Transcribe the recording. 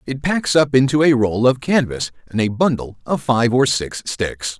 It packs up into a roll of canvas and a bundle of 5 or 6 sticks.